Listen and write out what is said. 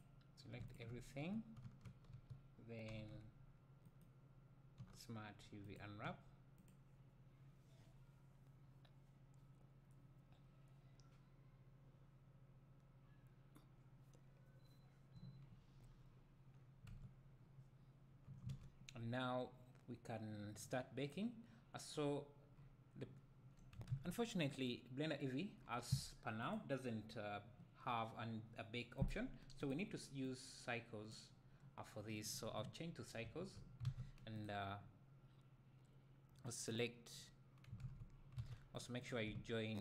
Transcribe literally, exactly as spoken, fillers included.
select everything, then Smart U V unwrap. And now we can start baking. So the unfortunately Blender Eevee as per now doesn't uh, have an, a bake option, so we need to use cycles uh, for this. So I'll change to cycles, and uh, I'll select, also make sure you join